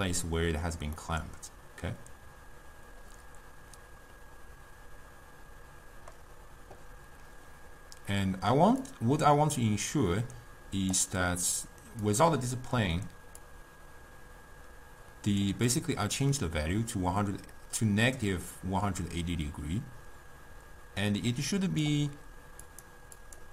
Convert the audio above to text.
place where it has been clamped. Okay. And what I want to ensure is that without displaying basically I change the value to negative 180 degree, and it should be